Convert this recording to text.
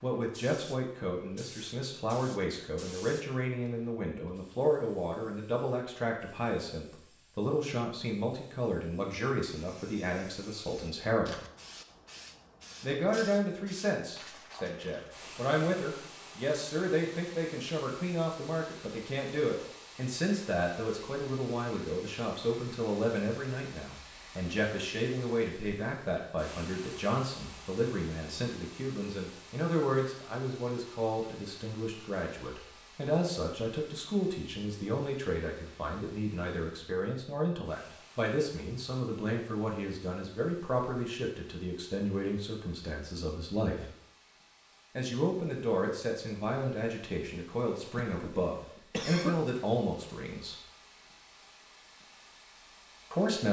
What with Jeff's white coat and Mr. Smith's flowered waistcoat and the red geranium in the window and the Florida water and the double extract of hyacinth, the little shop seemed multicolored and luxurious enough for the annex of a sultan's harem. "They've got her down to 3 cents, said Jeff, "but I'm with her. Yes, sir, they think they can shove her clean off the market, but they can't do it." And since that, though it's quite a little while ago, the shop's open till 11 every night now, and Jeff is shaving away to pay back that $500 that Johnson, the livery man, sent to the Cubans, and in other words, I was what is called a distinguished graduate. And as such, I took to school teaching as the only trade I could find that need neither experience nor intellect. By this means, some of the blame for what he has done is very properly shifted to the extenuating circumstances of his life. As you open the door, it sets in violent agitation a coiled spring up above, and a bell that almost rings. Course